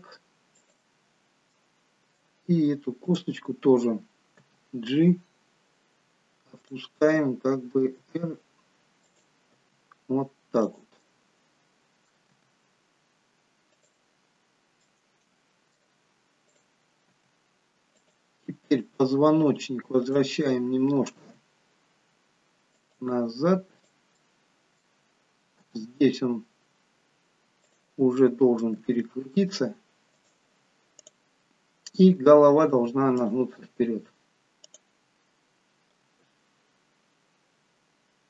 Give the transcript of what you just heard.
И эту косточку тоже G опускаем как бы R вот так вот. Теперь позвоночник возвращаем немножко назад. Здесь он уже должен перекрутиться. И голова должна нагнуться вперед.